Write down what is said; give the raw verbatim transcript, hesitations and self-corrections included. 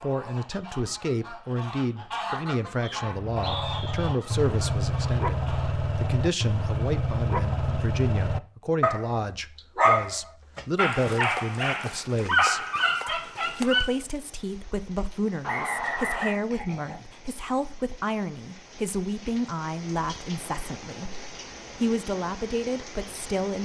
For an attempt to escape, or indeed for any infraction of the law, the term of service was extended. The condition of white bondmen in Virginia, according to Lodge, was little better than that of slaves. He replaced his teeth with buffooneries, his hair with mirth, his health with irony. His weeping eye laughed incessantly. He was dilapidated, but still in